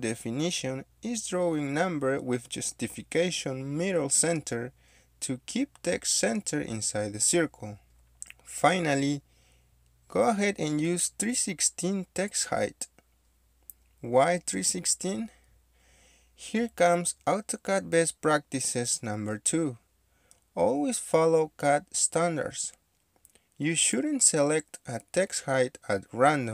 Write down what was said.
definition is drawing number with justification middle center to keep text center inside the circle. Finally, go ahead and use 316 text height. Why 316? Here comes AutoCAD best practices number 2. Always follow CAD standards. You shouldn't select a text height at random.